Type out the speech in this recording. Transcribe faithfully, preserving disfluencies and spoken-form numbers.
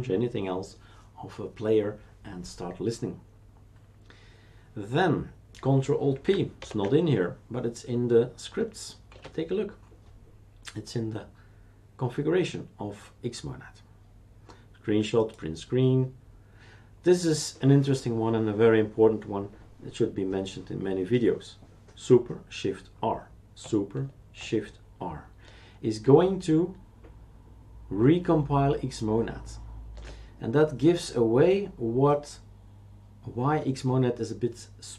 anything else of a player and start listening. Then Control Alt P, it's not in here, but it's in the scripts. Take a look. It's in the configuration of Xmonad. Screenshot, print screen. This is an interesting one and a very important one that should be mentioned in many videos. Super Shift R. Super Shift R is going to recompile Xmonad. And that gives away what why Xmonad is a bit